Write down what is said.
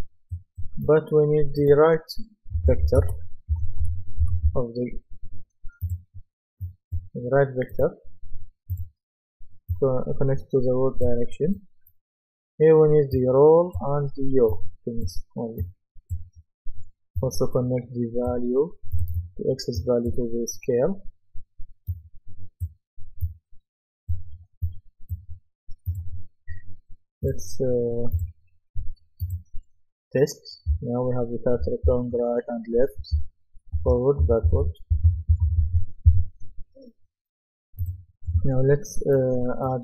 but we need the right vector of the right vector to connect to the world direction. Here we need the roll and the yaw things only. Also connect the value, the axis value to the scale. Let's test. Now we have the character going right and left, forward, backward. Now let's add